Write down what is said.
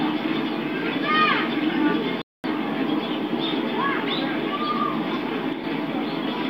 (no speech)